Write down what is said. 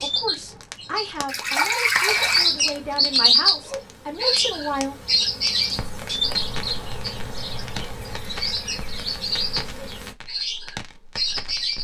Of course, I have another food stored away down in my house, and once in a while...